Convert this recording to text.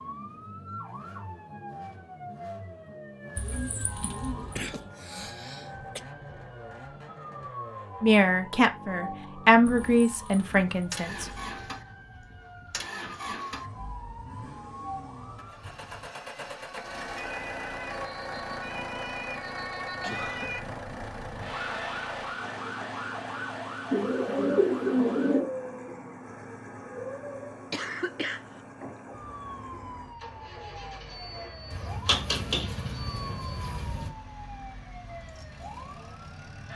Myrrh, camphor, ambergris, and frankincense.